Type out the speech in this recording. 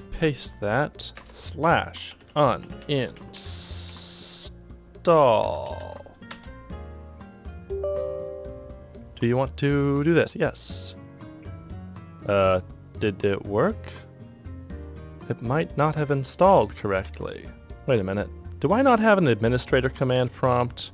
paste that, /uninstall. Do you want to do this? Yes. Did it work? It might not have installed correctly. Wait a minute. Do I not have an administrator command prompt?